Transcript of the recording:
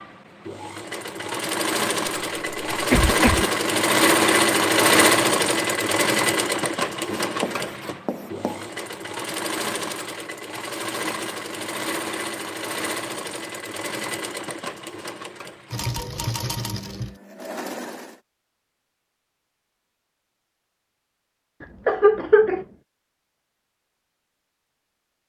(no speech)